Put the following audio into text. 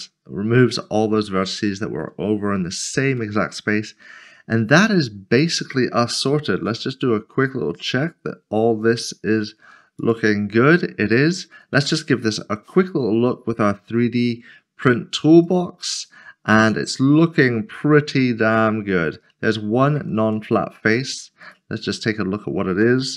removes all those vertices that were over in the same exact space. And that is basically us sorted. Let's just do a quick little check that all this is looking good. It is. Let's just give this a quick little look with our 3D print toolbox, and it's looking pretty damn good. There's one non-flat face. Let's just take a look at what it is.